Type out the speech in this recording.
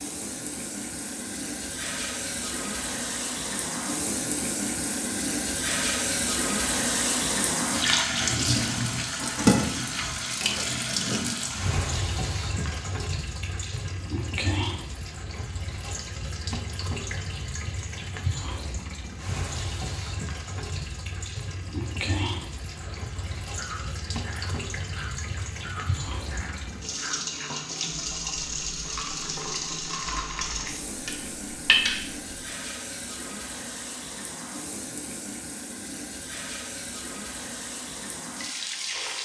(no speech)